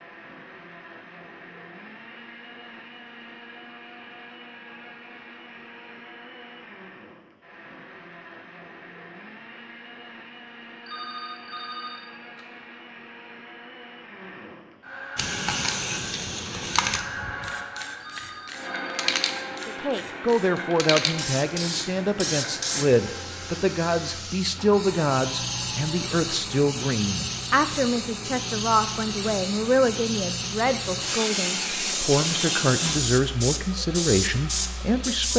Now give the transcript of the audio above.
Go therefore, thou king pagan, and stand up against Lyd. But the gods, be still the gods, and the earth still green. After Mrs. Chester Ross went away, Marilla gave me a dreadful scolding. Poor Mr. Carton deserves more consideration and respect